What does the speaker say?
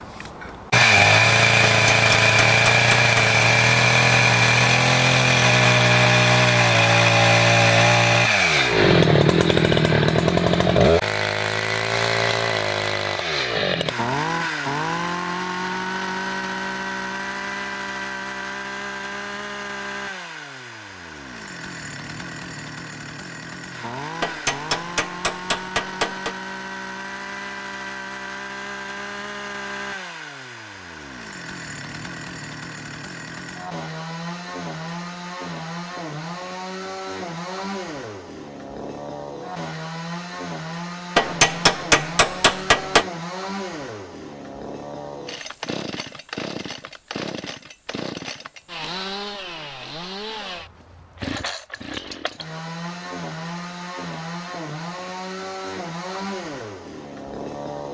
(no speech)